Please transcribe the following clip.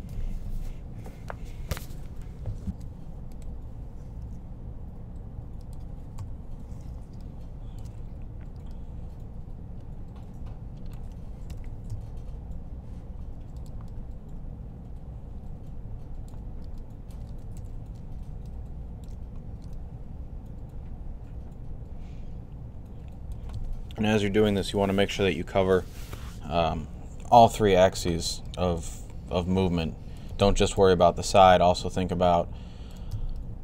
And as you're doing this, you want to make sure that you cover all three axes of movement. Don't just worry about the side. Also think about